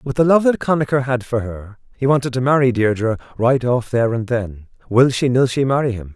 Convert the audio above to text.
With the love that Connachar had for her, he wanted to marry Deirdre right off there and then. Will she, nill she marry him?